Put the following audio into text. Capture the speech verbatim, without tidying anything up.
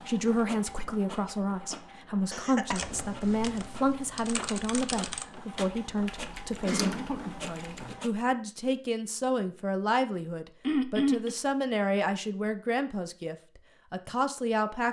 She drew her hands quickly across her eyes and was conscious that the man had flung his hat and coat on the bed before he turned to face her. Who had to take in sewing for a livelihood, but to the seminary I should wear Grandpa's gift, a costly alpaca